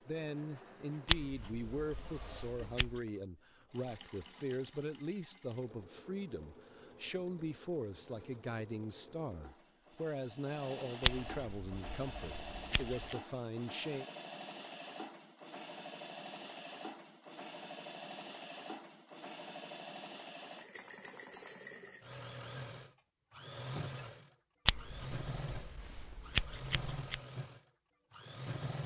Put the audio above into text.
Then, indeed, we were footsore, hungry, and racked with fears, but at least the hope of freedom shone before us like a guiding star. Whereas now, although we traveled in comfort, it was to find shame.